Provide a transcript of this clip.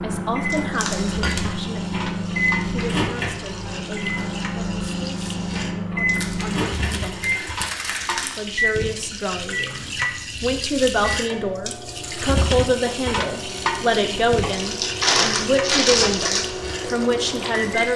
As often happens with passionate men, he was mastered by anger, but was still seeking on which to vent. Luxurious drawing room. Went to the balcony door, took hold of the handle, let it go again, and went to the window, from which he had a better